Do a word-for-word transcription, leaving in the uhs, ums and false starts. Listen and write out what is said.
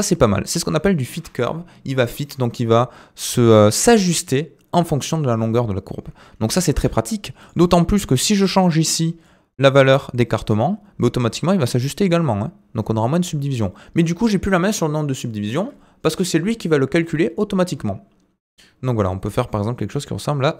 c'est pas mal. C'est ce qu'on appelle du fit curve. Il va fit, donc il va se euh, s'ajuster en fonction de la longueur de la courbe. Donc ça, c'est très pratique. D'autant plus que si je change ici la valeur d'écartement, mais automatiquement, il va s'ajuster également. Hein. Donc on aura moins de subdivision. Mais du coup, j'ai plus la main sur le nombre de subdivisions parce que c'est lui qui va le calculer automatiquement. Donc voilà, on peut faire par exemple quelque chose qui ressemble à